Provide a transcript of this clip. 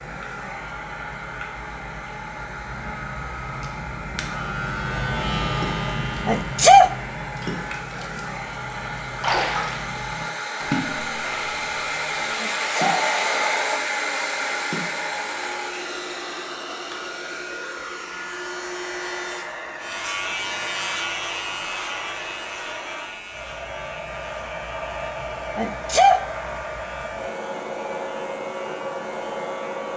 Achoo!